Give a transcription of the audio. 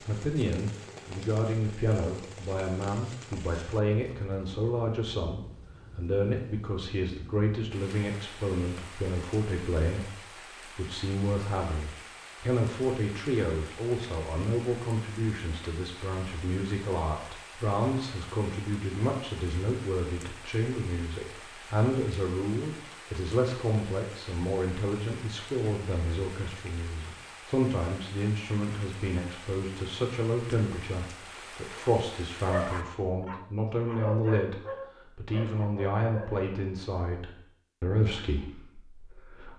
At in the end, regarding the piano by a man who by playing it can earn so large a sum, and earn it because he is the greatest living exponent of pianoforte playing, would seem worth having. Pianoforte trios also are noble contributions to this branch of musical art. Brahms has contributed much that is noteworthy to chamber music, and as a rule, it is less complex and more intelligently scored than his orchestral music. Sometimes the instrument has been exposed to such a low temperature that frost is found to have formed not only on the lid, but even on the iron plate inside. Zarewski.